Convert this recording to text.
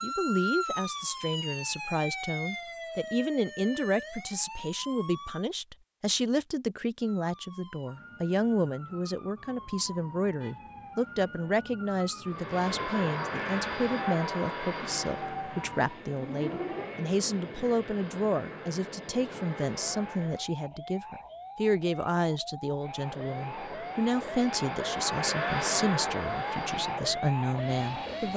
"You believe," asked the stranger in a surprised tone, "that even an indirect participation will be punished?" As she lifted the creaking latch of the door, a young woman, who was at work on a piece of embroidery, looked up and recognized through the glass panes the antiquated mantle of purple silk which wrapped the old lady, and hastened to pull open a drawer as if to take from thence something that she had to give her. Fear gave eyes to the old gentlewoman, who now fancied that she saw something sinister in the features of this unknown man.